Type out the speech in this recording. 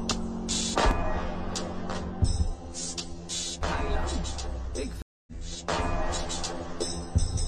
(no speech)